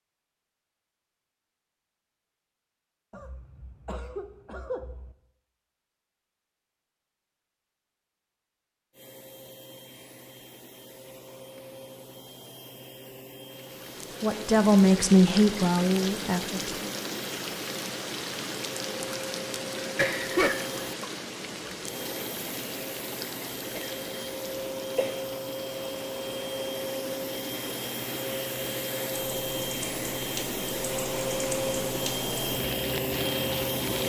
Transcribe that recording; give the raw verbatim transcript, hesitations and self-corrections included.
What devil makes me hate Raoul after...